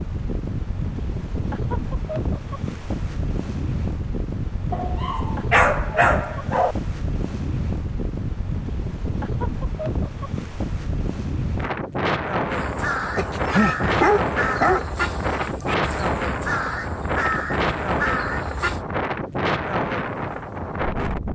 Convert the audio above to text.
(no speech)